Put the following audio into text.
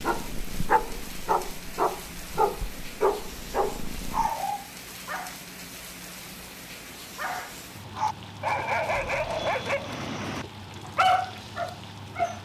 (no speech)